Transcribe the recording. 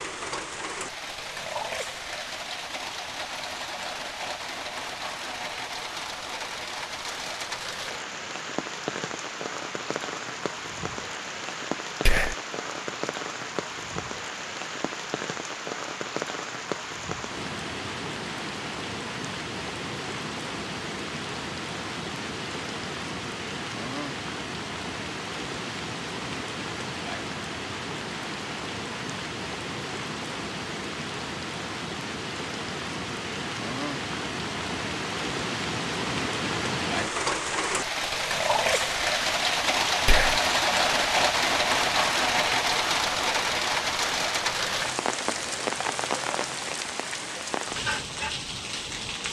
(no speech)